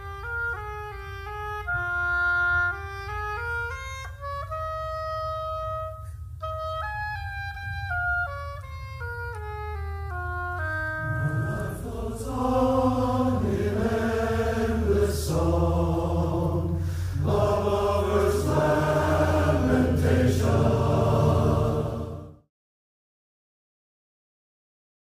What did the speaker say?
(no speech)